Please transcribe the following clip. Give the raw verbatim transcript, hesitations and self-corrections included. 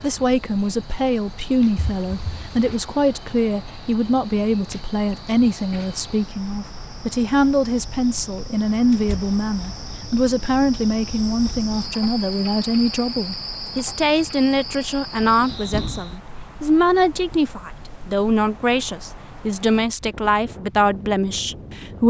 This Wakem was a pale, puny fellow, and it was quite clear he would not be able to play at anything worth speaking of; but he handled his pencil in an enviable manner, and was apparently making one thing after another without any trouble. His taste in literature and art was excellent, his manner dignified, though not gracious, his domestic life without blemish.